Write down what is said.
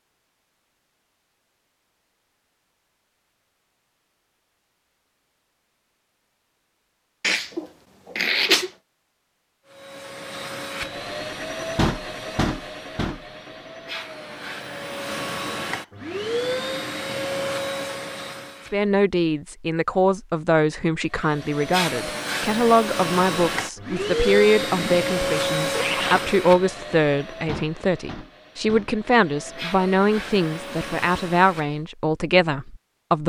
Spare no deeds in the cause of those whom she kindly regarded. Catalogue of my books with the period of their completions up to August 3rd, 1830. She would confound us by knowing things that were out of our range altogether.